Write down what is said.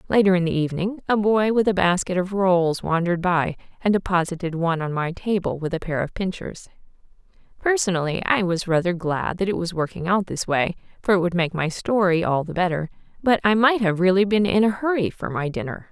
Later in the evening, a boy with a basket of rolls wandered by and deposited one on my table with a pair of pincers. Personally, I was rather glad that it was working out this way, for it would make my story all the better, but I might have really been in a hurry for my dinner.